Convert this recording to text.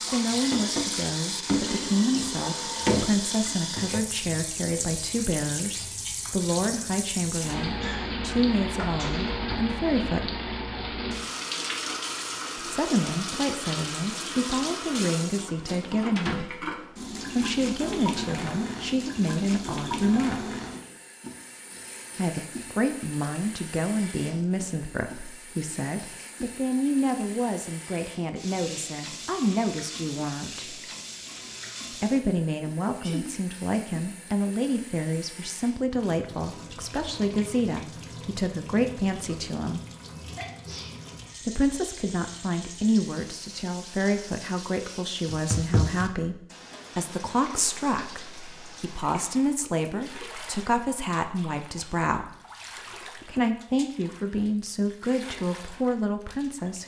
So no one was to go but the king himself, the princess in a covered chair carried by 2 bearers, the Lord High Chamberlain, 2 maids of honor, and Fairyfoot. Suddenly, quite suddenly, he thought of the ring Gauzita had given him. When she had given it to him, she had made an odd remark. "I have a great mind to go and be a misanthrope," he said. "But then you never was in great hand at noticing. I noticed you weren't." Everybody made him welcome and seemed to like him, and the lady fairies were simply delightful, especially Gauzita, who took a great fancy to him. The princess could not find any words to tell Fairyfoot how grateful she was and how happy. As the clock struck, he paused in his labor, took off his hat, and wiped his brow. "Can I thank you for being so good to a poor little princess